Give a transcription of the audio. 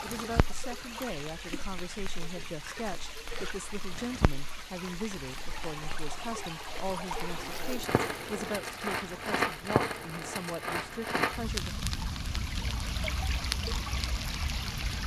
It was about the second day after the conversation he had just sketched that this little gentleman, having visited, according to his custom, all his domestic patients, was about to take his accustomed walk in his somewhat restricted pleasure